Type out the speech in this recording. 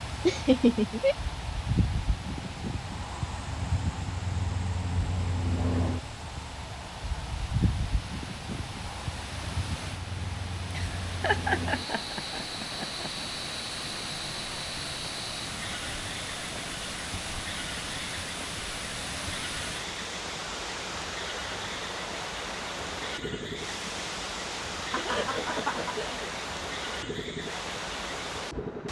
(no speech)